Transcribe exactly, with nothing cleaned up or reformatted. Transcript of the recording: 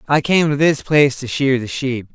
I came to this place to shear the sheep.